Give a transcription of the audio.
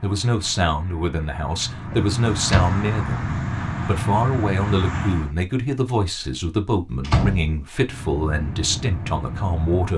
There was no sound within the house. There was no sound near them. But far away on the lagoon they could hear the voices of the boatmen ringing fitful and distinct on the calm water.